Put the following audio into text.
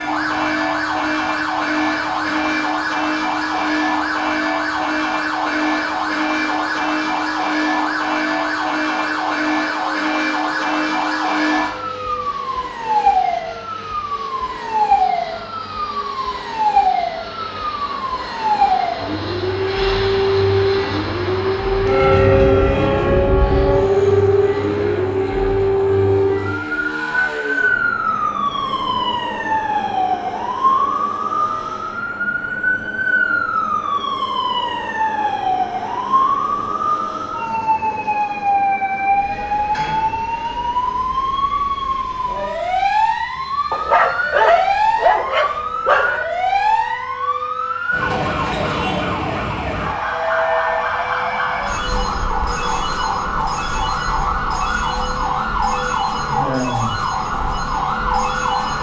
(no speech)